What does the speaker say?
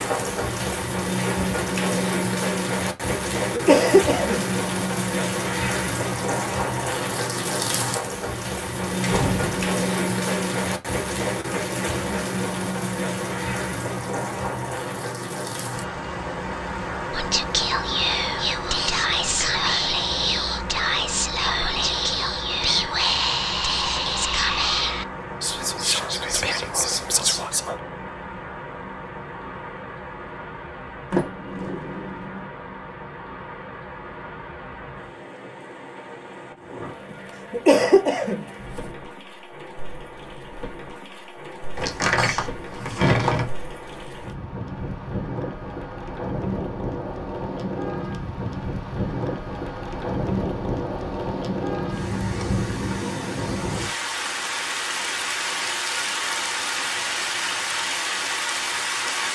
(no speech)